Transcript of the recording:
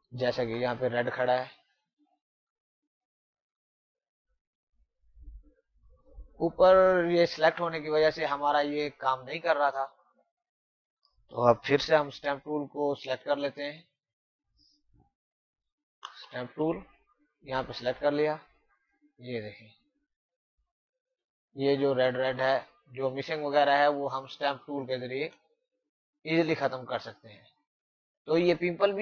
जैसा कि यहाँ पे रेड खड़ा है। ऊपर ये सिलेक्ट होने की वजह से हमारा ये काम नहीं कर रहा था, तो अब फिर से हम स्टैम्प टूल को सिलेक्ट कर लेते हैं। स्टैम्प टूल यहाँ पे सिलेक्ट कर लिया। ये देखें, ये जो रेड है, जो मिसिंग वगैरह है, वो हम स्टैम्प टूल के जरिए इजीली खत्म कर सकते हैं। तो ये पिंपल भी